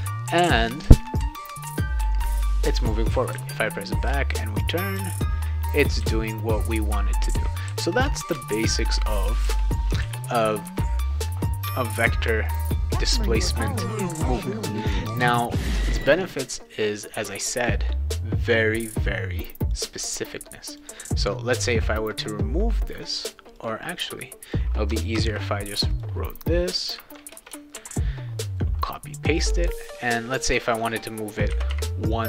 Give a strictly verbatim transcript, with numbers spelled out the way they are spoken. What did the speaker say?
and it's moving forward. If I press it back and we turn, it's doing what we want it to do. So that's the basics of of a vector displacement movement. Now, its benefits is, as I said, very, very specificness. So let's say if I were to remove this, or actually, it'll be easier if I just wrote this, copy paste it, and let's say if I wanted to move it one